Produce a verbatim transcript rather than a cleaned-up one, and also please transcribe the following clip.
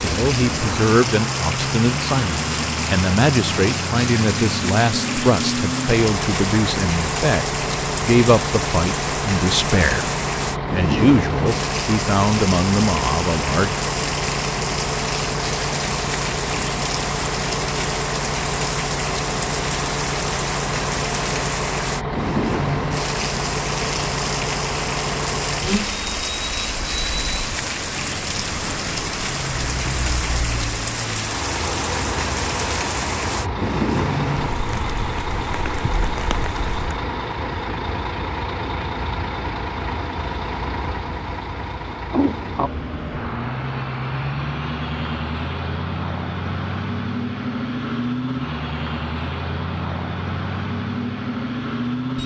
Still he preserved an obstinate silence, and the magistrate, finding that this last thrust had failed to produce any effect, gave up the fight in despair. As usual, he found among the mob a large